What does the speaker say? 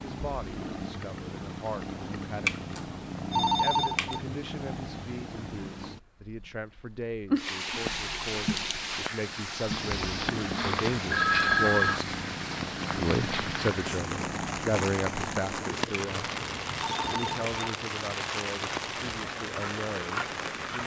His body was discovered in a park near Paddington. Evidence of the condition of his feet and boots, that he had tramped for days through a tortuous corridor, which makes these subterranean sewers so dangerous. "Lord," said the German, gathering up his basket of curiosities, "and he tells me he took him out a door which was previously unknown.